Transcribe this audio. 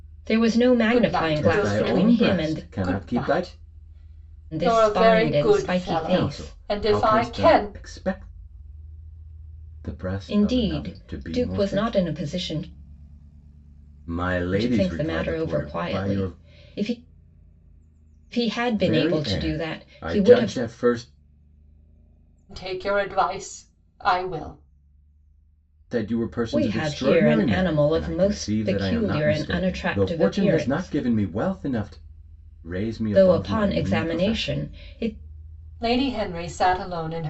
There was no magnifying glass between him and the cannot keep that. This spine and spiky face. And if I can expect the breast indeed, Duke was not in a position to think the matter over quietly. If he had been able to do that, he would have at first. Take your advice. I will. That you were persons of extraordinary. We have here an animal of most peculiar and unattractive appearance. Fortune has not given me wealth enough to raise me. Though upon examination, Lady Henry sat alone in her